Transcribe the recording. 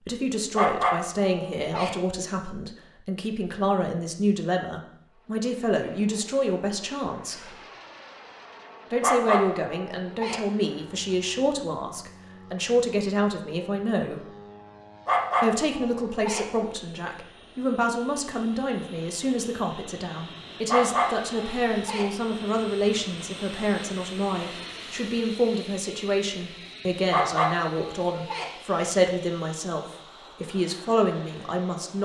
But if you destroy it by staying here after what has happened, and keeping Clara in this new dilemma, my dear fellow, you destroy your best chance. Don't say where you're going, and don't tell me, for she is sure to ask, and sure to get it out of me if I know. I have taken a little place at Brompton, Jack. You and Basil must come and dine with me as soon as the carpets are down. It is that her parents, or some of her other relations, if her parents are not alive, should be informed of her situation. Again, as I now walked on, for I said within myself, if he is following me, I must not